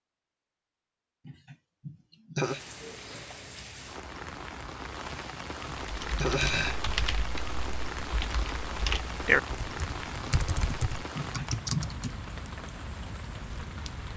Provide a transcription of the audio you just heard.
Here.